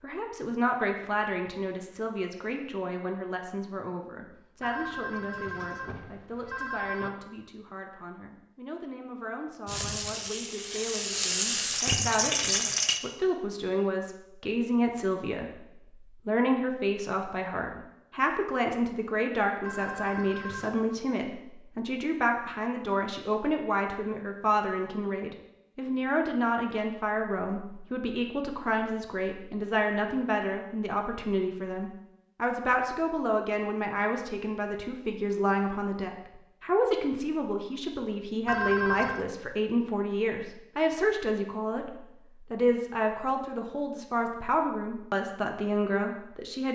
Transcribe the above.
Perhaps it was not very flattering to notice Sylvia's great joy when her lessons were over, sadly shortened as they were by Philip's desire not to be too hard upon her. "We know the name of our own sovereign and what wages sailors are getting. That's about it, sir." What Philip was doing was gazing at Sylvia, learning her face off by heart. Half a glance into the grey darkness outside made her suddenly timid, and she drew back behind the door as she opened it wide to admit her father and Kinraid. If Nero did not again fire Rome, he would be equal to crimes as great, and desire nothing better than the opportunity for them. I was about to go below again when my eye was taken by the two figures lying upon the deck. How was it conceivable he should believe he had lain lifeless for 48 years? "I have searched, as you call it. That is, I have crawled through the holds as far as the powder room." Thought the young girl, that she had